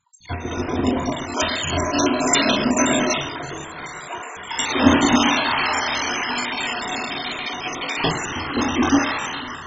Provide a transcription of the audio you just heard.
(no speech)